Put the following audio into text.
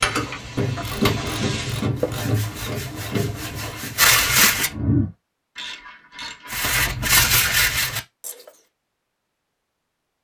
(no speech)